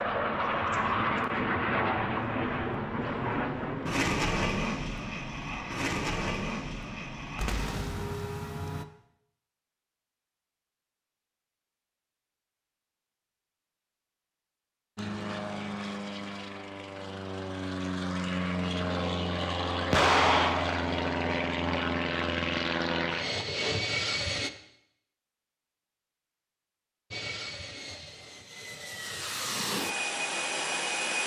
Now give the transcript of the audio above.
(no speech)